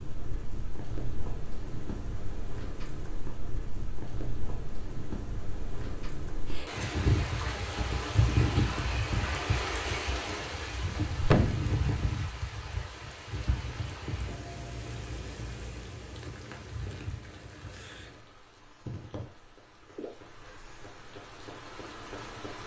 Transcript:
(no speech)